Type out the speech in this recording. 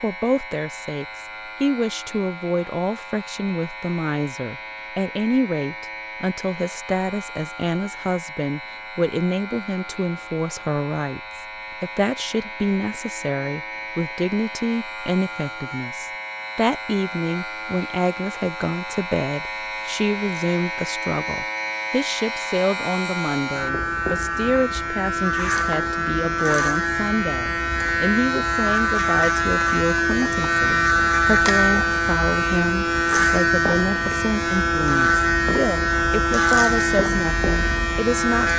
For both their sakes, he wished to avoid all friction with the miser, at any rate until his status as Anna's husband would enable him to enforce her rights, if that should be necessary, with dignity and effectiveness. That evening, when Agnes had gone to bed, she resumed the struggle. His ship sailed on the Monday, but steerage passengers had to be aboard on Sunday, and he was saying goodbye to a few acquaintances. Her glance followed him like a beneficent influence. "Still, if your father says nothing, it is not